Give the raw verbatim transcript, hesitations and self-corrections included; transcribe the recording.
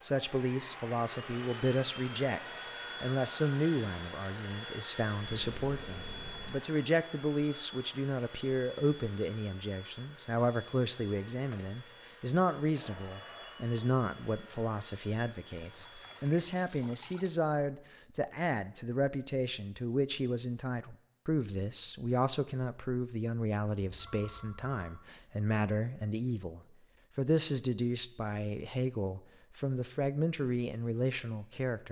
Such beliefs philosophy will bid us reject, unless some new line of argument is found to support them. But to reject the beliefs which do not appear open to any objections, however closely we examine them, is not reasonable, and is not what philosophy advocates. And this happiness he desired to add to the reputation to which he was entitled. Prove this, we also cannot prove the unreality of space and time, and matter and evil. For this is deduced by Hegel from the fragmentary and relational character